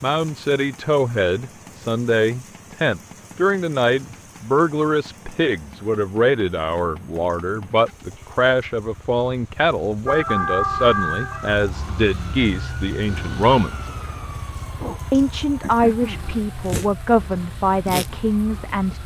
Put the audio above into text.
Mound City Towhead, Sunday, 10th. During the night, burglarious pigs would have raided our larder, but the crash of a falling kettle wakened us suddenly, as did geese the ancient Romans. Ancient Irish people were governed by their kings and